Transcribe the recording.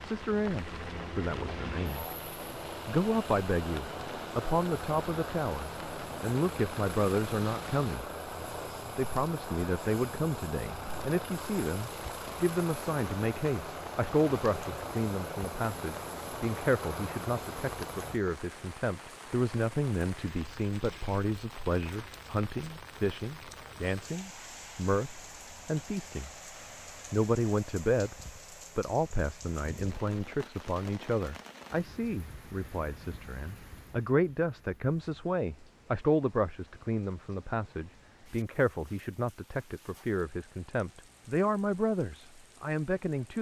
Sister Anne, for that was her name, go up, I beg you, upon the top of the tower, and look if my brothers are not coming. They promised me that they would come today, and if you see them, give them a sign to make haste. I stole the brushes to clean them from the passage, being careful he should not detect it for fear of his contempt. There was nothing then to be seen but parties of pleasure, hunting, fishing, dancing, mirth, and feasting. Nobody went to bed, but all passed the night in playing tricks upon each other. I see, replied Sister Anne, a great dust that comes this way. I stole the brushes to clean them from the passage, being careful he should not detect it for fear of his contempt. They are my brothers. I am beckoning to